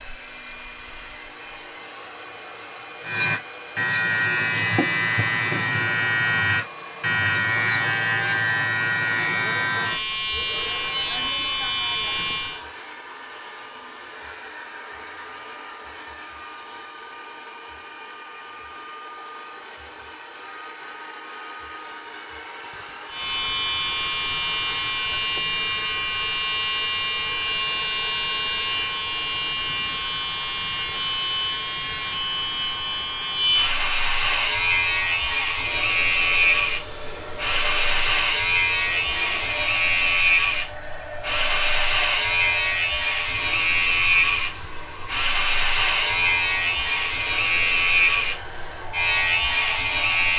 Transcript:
(no speech)